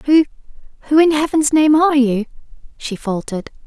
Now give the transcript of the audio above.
Who in heaven's name are you?" she faltered.